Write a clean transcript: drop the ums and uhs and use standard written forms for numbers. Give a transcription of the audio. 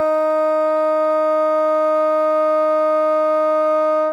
(no speech)